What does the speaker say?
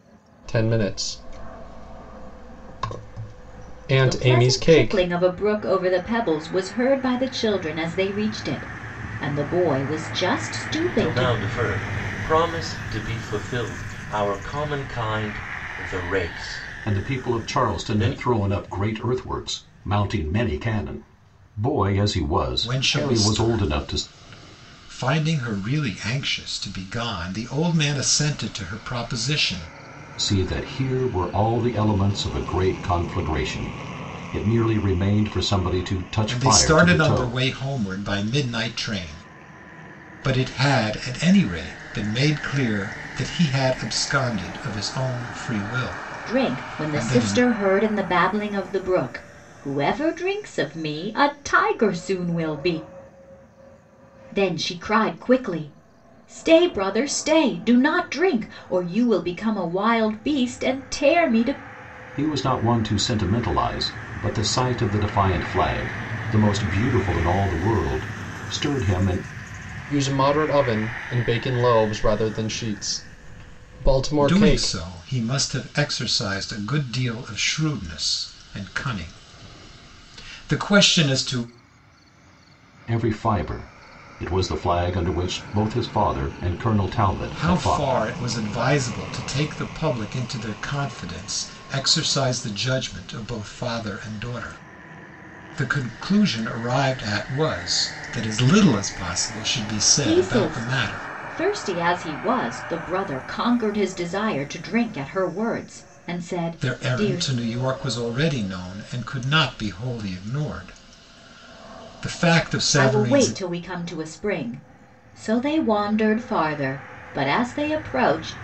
10 minutes. Aunt Amy's cake. The trickling of a brook over the pebbles was heard by the children as they reached it, and the boy was just stooping. Till now deferred, promise to be fulfilled, our common kind, the race. And the people of Charleston had thrown up great earthworks, mounting many cannon. Boy as he was, Harry was old enough to... Finding her really anxious to be gone, the old man assented to her proposition. See that here were all the elements of a great conflagration. It merely remained for somebody to touch fire to the toe. They started on their way homeward by midnight train. But it had, at any rate, been made clear that he had absconded of his own free will. Drink when the sister heard in the babbling of the brook, "Whoever drinks of me, a tiger soon will be." Then she cried quickly, "Stay, brother, stay, do not drink, or you will become a wild beast and tear me to..." He was not one to sentimentalize, but the sight of the defiant flag, the most beautiful in all the world, stirred him and... Use a moderate oven and bake in loaves rather than sheets. Baltimore cake. Doing so, he must have exercised a good deal of shrewdness and cunning. The question as to... Every fiber. It was the flag under which both his father and Colonel Talbot had fought. How far it was advisable to take the public into their confidence exercised the judgment of both father and daughter. The conclusion arrived at was that as little as possible should be said about the matter. Thirsty as he was, the brother conquered his desire to drink at her words, and said, their errand to New York was already known and could not be wholly ignored. The fact of Severine's... I will wait till we come to a spring. So they wandered farther, but as they approached,